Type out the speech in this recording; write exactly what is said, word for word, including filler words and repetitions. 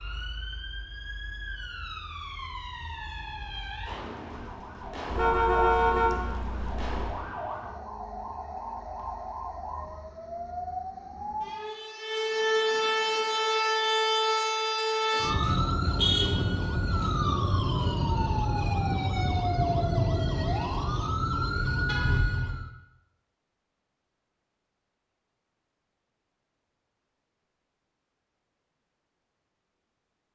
(no speech)